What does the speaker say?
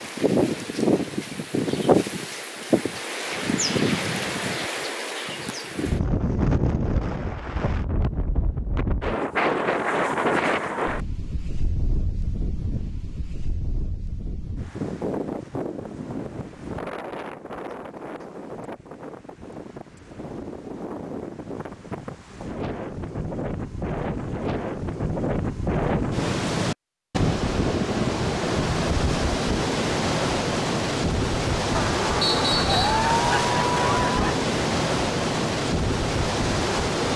(no speech)